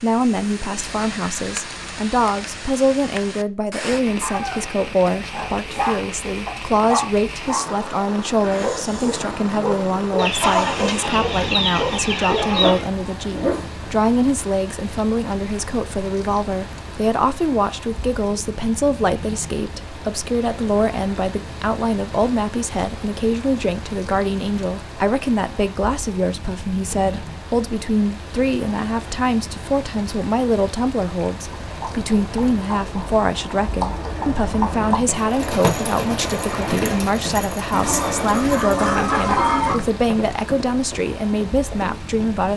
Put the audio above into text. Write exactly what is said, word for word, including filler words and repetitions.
Now and then he passed farmhouses, and dogs, puzzled and angered by the alien scent his coat bore, barked furiously. Claws raked his left arm and shoulder. Something struck him heavily along the left side, and his cap light went out as he dropped and rolled under the Jeep, drawing in his legs and fumbling under his coat for the revolver. They had often watched with giggles the pencil of light that escaped, obscured at the lower end by the outline of old Mappy's head, and occasionally drank to the guardian angel. "I reckon that big glass of yours, Puffin," he said, "holds between three and a half times to four times what my little tumbler holds. Between three and a half and four, I should reckon." And Puffin found his hat and coat without much difficulty and marched out of the house, slamming the door behind him with a bang that echoed down the street and made Miss Mapp dream about